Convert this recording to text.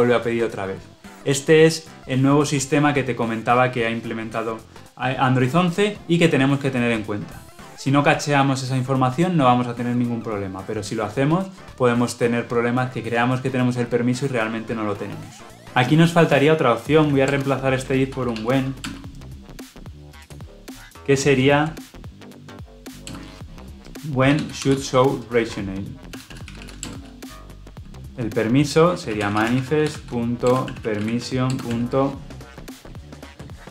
vuelve a pedir otra vez. Este es el nuevo sistema que te comentaba que ha implementado Android 11 y que tenemos que tener en cuenta. Si no cacheamos esa información no vamos a tener ningún problema, pero si lo hacemos podemos tener problemas que creamos que tenemos el permiso y realmente no lo tenemos. Aquí nos faltaría otra opción, voy a reemplazar este if por un when, que sería when should show rationale. El permiso sería manifest.permission.